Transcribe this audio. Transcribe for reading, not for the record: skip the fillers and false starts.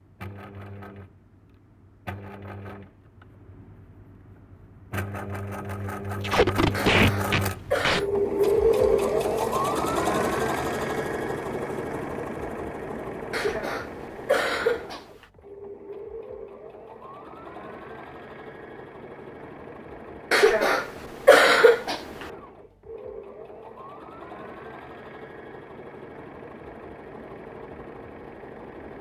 (no speech)